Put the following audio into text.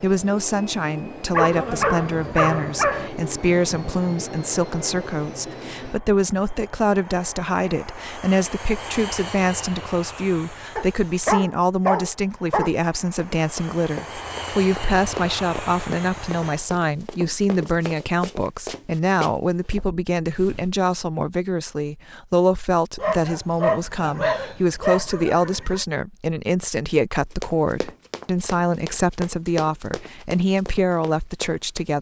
There was no sunshine to light up the splendour of banners, and spears and plumes and silken surcoats, but there was no thick cloud of dust to hide it, and as the picked troops advanced into close view, they could be seen all the more distinctly for the absence of dancing glitter. For you've passed my shop often enough to know my sign, you've seen the burning account books, and now, when the people began to hoot and jostle more vigorously, Lolo felt that his moment was come. He was close to the eldest prisoner. In an instant he had cut the cord. In silent acceptance of the offer, and he and Piero left the church together.